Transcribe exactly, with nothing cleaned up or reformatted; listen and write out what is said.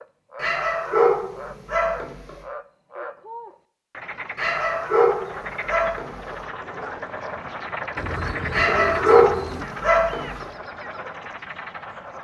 (no speech)